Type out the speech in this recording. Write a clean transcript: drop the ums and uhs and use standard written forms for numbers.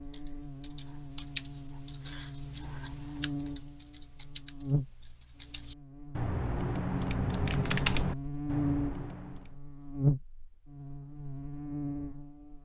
(no speech)